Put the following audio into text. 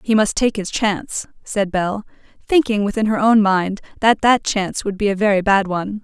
"He must take his chance," said Belle, thinking within her own mind that chance would be a very bad one.